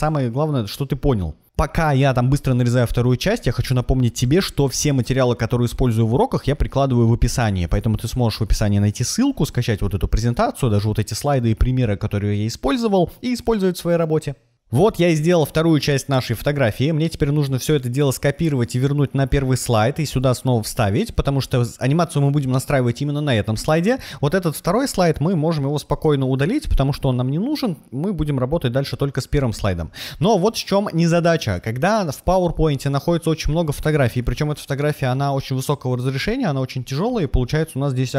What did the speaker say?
самое главное, что ты понял. Пока я там быстро нарезаю вторую часть, я хочу напомнить тебе, что все материалы, которые использую в уроках, я прикладываю в описании. Поэтому ты сможешь в описании найти ссылку, скачать вот эту презентацию, даже вот эти слайды и примеры, которые я использовал, и использовать в своей работе. Вот я и сделал вторую часть нашей фотографии. Мне теперь нужно все это дело скопировать и вернуть на первый слайд и сюда снова вставить, потому что анимацию мы будем настраивать именно на этом слайде. Вот этот второй слайд мы можем его спокойно удалить, потому что он нам не нужен. Мы будем работать дальше только с первым слайдом. Но вот в чем незадача. Когда в PowerPoint находится очень много фотографий, причем эта фотография, она очень высокого разрешения, она очень тяжелая, и получается у нас здесь